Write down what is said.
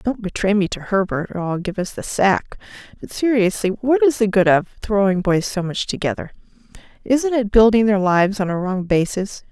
Don't betray me to Herbert, or I'll give us the sack. But seriously, what is the good of throwing boys so much together? Isn't it building their lives on a wrong basis?